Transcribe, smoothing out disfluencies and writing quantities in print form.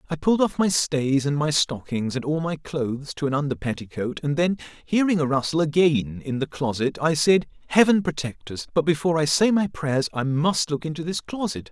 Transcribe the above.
I pulled off my stays and my stockings and all my clothes to an under-petticoat, and then, hearing a rustle again in the closet, I said, "Heaven protect us, but before I say my prayers I must look into this closet."